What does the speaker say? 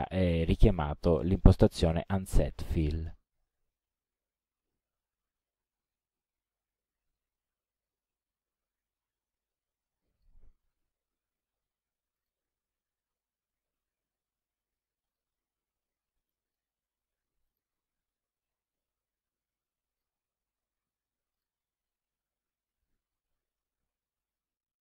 richiamato l'impostazione Unset Fill.